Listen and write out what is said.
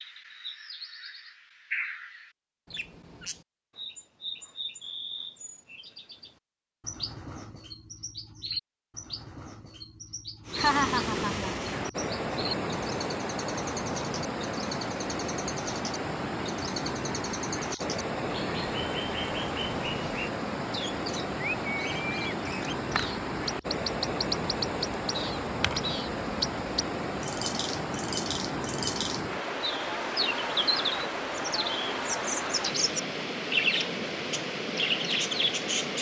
(no speech)